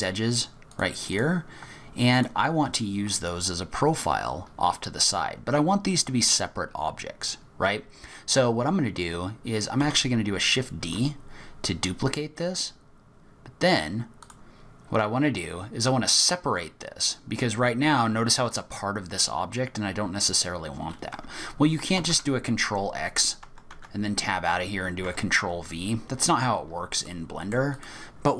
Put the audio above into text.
edges right here, and I want to use those as a profile off to the side, but I want these to be separate objects, right? So what I'm going to do is I'm actually going to do a Shift D to duplicate this, but then what I want to do is I want to separate this, because right now notice how it's a part of this object and I don't necessarily want that. Well, you can't just do a Control X and then tab out of here and do a Control V. That's not how it works in Blender. But